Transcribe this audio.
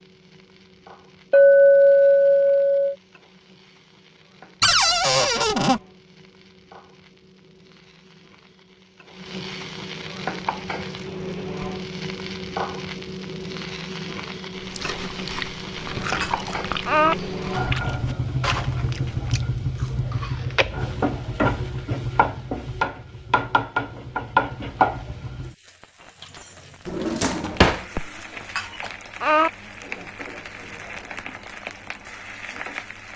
(no speech)